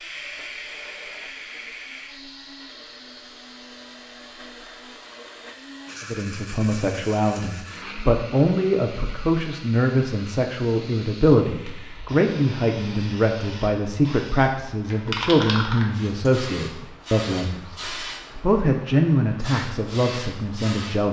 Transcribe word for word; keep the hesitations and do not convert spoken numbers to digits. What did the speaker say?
Evidence of homosexuality, but only of precocious nervous and sexual irritability, greatly heightened and directed by the secret practices of the children with whom he associated. Love letters. Both had genuine attacks of love sickness and of jealousy.